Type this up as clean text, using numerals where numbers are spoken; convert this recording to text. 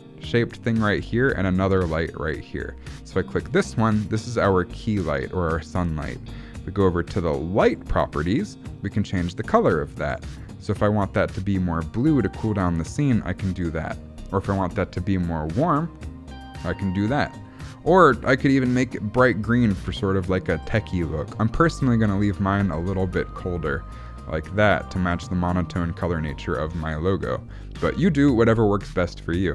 shaped thing right here and another light right here. So if I click this one, this is our key light or our sunlight. We go over to the light properties, we can change the color of that. So if I want that to be more blue to cool down the scene, I can do that. Or if I want that to be more warm, I can do that. Or I could even make it bright green for sort of like a techie look. I'm personally going to leave mine a little bit colder, like that, to match the monotone color nature of my logo. But you do whatever works best for you.